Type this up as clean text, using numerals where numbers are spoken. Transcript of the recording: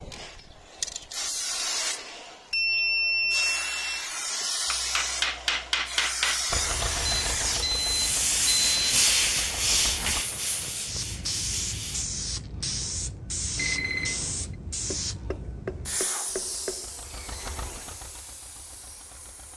(no speech)